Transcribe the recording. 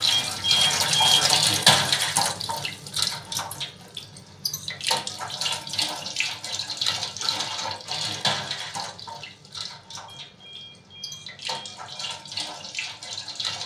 (no speech)